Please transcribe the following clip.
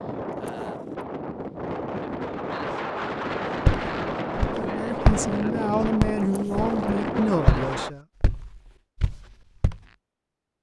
You can see now the man who wronged me. No, Alyosha.